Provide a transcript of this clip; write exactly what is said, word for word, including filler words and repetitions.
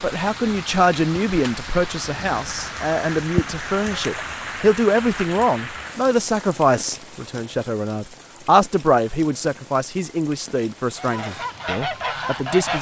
But how can you charge a Nubian to purchase a house and a mute to furnish it? He'll do everything wrong. No, the sacrifice, returned Chateau Renard. Ask the brave, he would sacrifice his English steed for a stranger. Well, at the disposition